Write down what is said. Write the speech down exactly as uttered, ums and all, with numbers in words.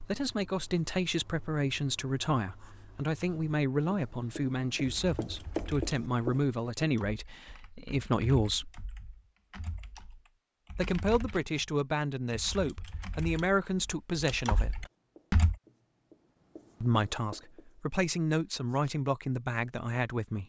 Let us make ostentatious preparations to retire, and I think we may rely upon Fu Manchu's servants to attempt my removal at any rate, if not yours." They compelled the British to abandon their slope, and the Americans took possession of it. My task, replacing notes and writing block in the bag that I had with me.